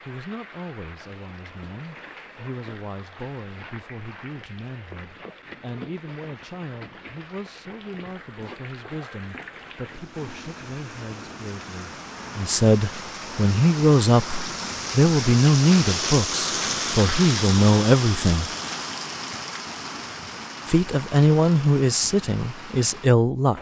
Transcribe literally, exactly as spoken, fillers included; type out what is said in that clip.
He was not always a wise man. He was a wise boy before he grew to manhood; and even when a child he was so remarkable for his wisdom that people shook their heads gravely, and said, "When he grows up there will be no need of books, for he will know everything." Feet of anyone who is sitting is ill luck.